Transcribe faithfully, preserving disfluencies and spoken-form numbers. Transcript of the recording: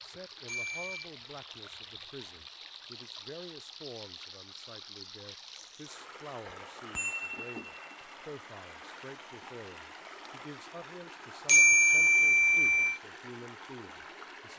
Set in the horrible blackness of the prison, with its various forms of unsightly death, this flower seems the braver, profile straight before him. He gives utterance to some of the central truths of human feeling, the